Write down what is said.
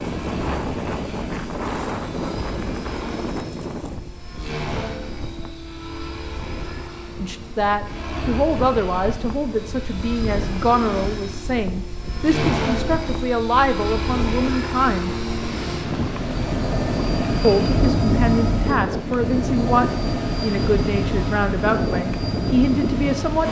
That, to hold otherwise, to hold that such a being as Goneril was sane, this was constructively a libel upon womankind. Hold took his companion to task for evincing what, in a good natured roundabout way, he hinted to be a somewhat